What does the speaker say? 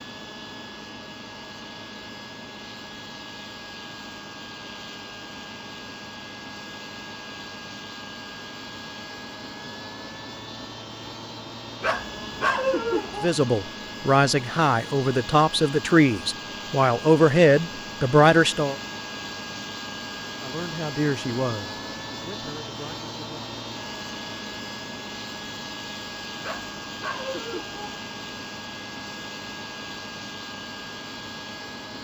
Visible, rising high over the tops of the trees, while overhead, the brighter star. I learned how dear she was. With her, the brightness of life.